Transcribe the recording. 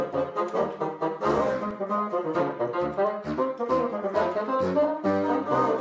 (no speech)